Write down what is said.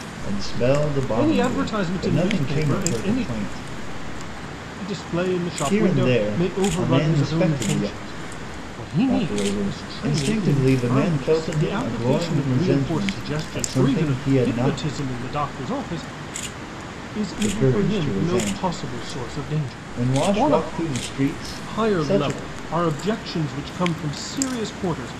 and smell the bottom. Any advertisement in the newspaper, any display in the shop window may overrun his own intentions. What he needs instinctively, the man felt in him a growing resentment at something he had not. Hypnotism in the doctor's office is even for him no possible source of danger. When Wash walked through the streets, higher level are objections which come from serious quarters